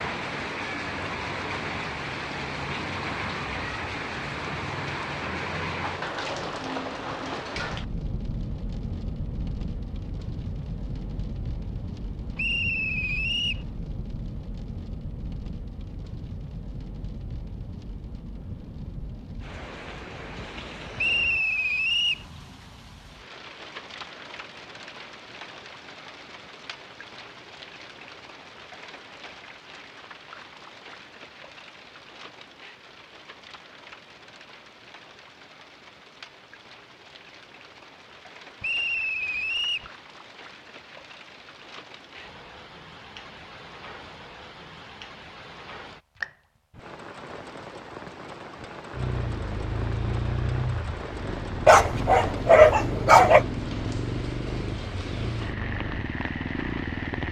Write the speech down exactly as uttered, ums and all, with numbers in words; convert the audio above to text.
(no speech)